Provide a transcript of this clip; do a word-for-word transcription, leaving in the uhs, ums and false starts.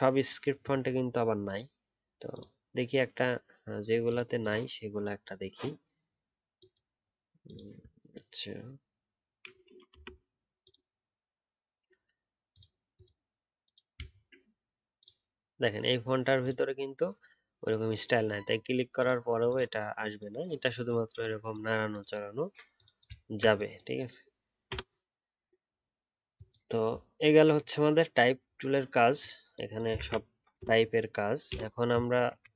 সব স্ক্রিপ্ট ফন্টে কিন্তু আবার নাই। তো দেখি একটা যেগুলাতে নাই সেগুলো একটা দেখি। আচ্ছা দেখেন এই ফন্টটার ভিতরে কিন্তু ওরকম স্টাইল নাই, তাই ক্লিক করার পরেও এটা আসবে না, এটা শুধুমাত্র এরকম নাড়ানো চালানো যাবে। ঠিক আছে, তো এই গেল হচ্ছে আমাদের টাইপ টুলের কাজ, এখানে সব টাইপের কাজ। এখন আমরা